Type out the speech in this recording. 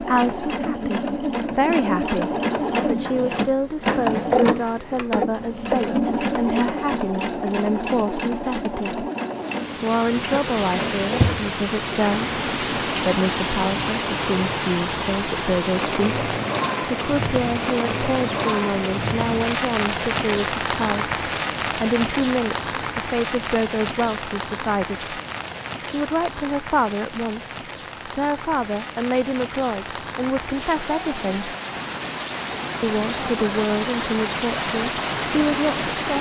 Alice was happy, very happy, but she was still disposed to regard her lover as fate, and her happiness as an enforced necessity. "You are in trouble, I fear, Elizabeth Jones," said Mr. Palliser, as soon as she reached her at Burgo Street. The courtier, who had paused for a moment, now went on quickly with his card, and in 2 minutes the fate of Burgo's wealth was decided. She would write to her father at once, to her father and Lady Macleod, and would confess everything. He was to the world and to misfortune, he was yet success.